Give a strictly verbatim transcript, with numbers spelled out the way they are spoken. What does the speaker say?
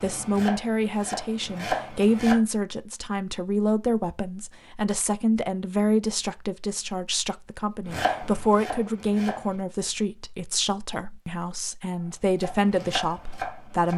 This momentary hesitation gave the insurgents time to reload their weapons, and a second and very destructive discharge struck the company before it could regain the corner of the street, its shelter house, and they defended the shop, that